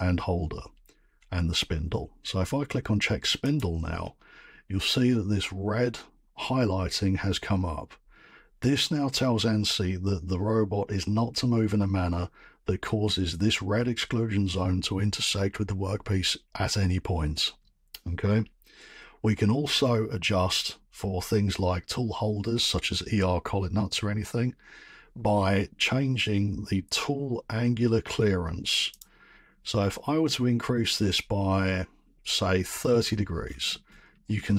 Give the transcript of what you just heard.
and holder and the spindle. So if I click on check spindle now, you'll see that this red highlighting has come up. This now tells ANSI that the robot is not to move in a manner that causes this red exclusion zone to intersect with the workpiece at any point. Okay. We can also adjust for things like tool holders, such as ER collet nuts or anything, by changing the tool angular clearance. So if I were to increase this by, say, 30 degrees, you can